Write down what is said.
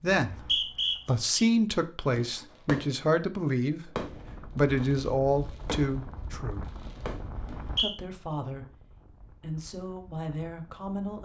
Then a scene took place which is hard to believe, but it is all too true. Their father, and so by their communal